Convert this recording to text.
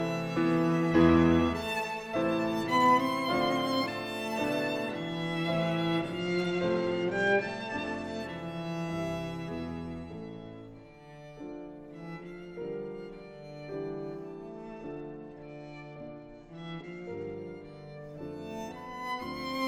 (no speech)